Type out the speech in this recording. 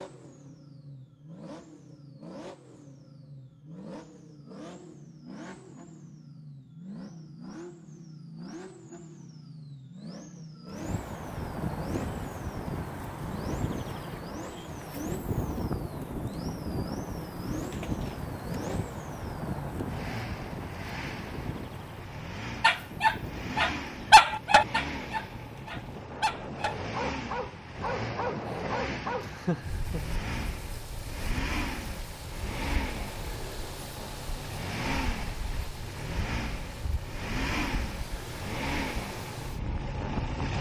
(no speech)